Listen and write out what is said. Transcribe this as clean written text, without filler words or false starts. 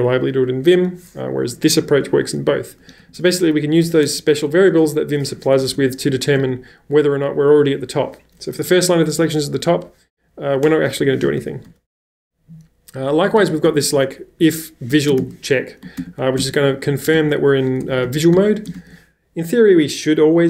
reliably do it in Vim, whereas this approach works in both. So basically we can use those special variables that Vim supplies us with to determine whether or not we're already at the top. So if the first line of the selection is at the top, we're not actually going to do anything. Likewise, we've got this like if visual check, which is going to confirm that we're in visual mode. In theory, we should always